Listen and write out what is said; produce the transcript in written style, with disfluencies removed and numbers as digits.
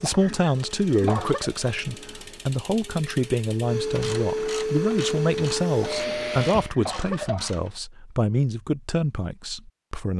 The small towns too are in quick succession, and the whole country being a limestone rock, the roads will make themselves, and afterwards pay for themselves, by means of good turnpikes. For an